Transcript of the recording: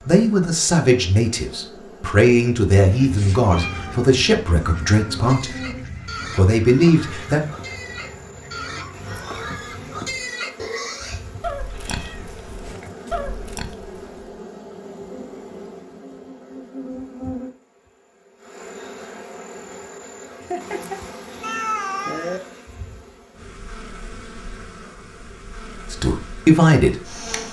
They were the savage natives, praying to their heathen god for the shipwreck of Drake's party, for they believed that divided.